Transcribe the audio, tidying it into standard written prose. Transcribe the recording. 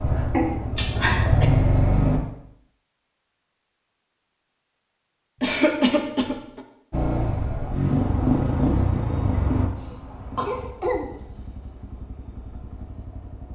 (no speech)